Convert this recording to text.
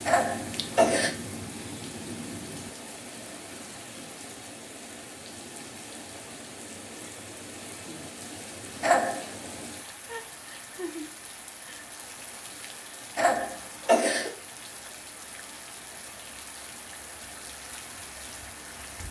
(no speech)